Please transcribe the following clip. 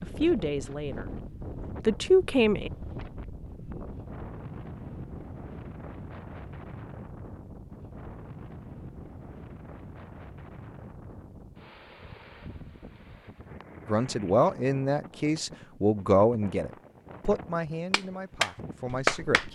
A few days later, the two came in. Grunted, well, in that case, we'll go and get it. Put my hand into my pocket for my cigarette